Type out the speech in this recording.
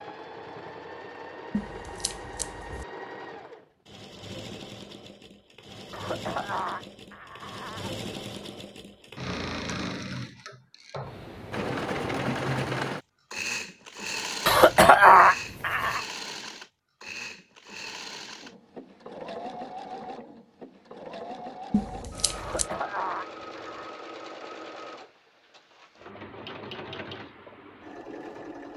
(no speech)